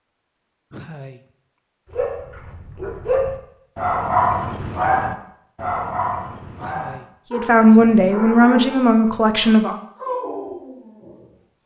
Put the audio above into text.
Hi. Hi. He had found one day when rummaging among a collection of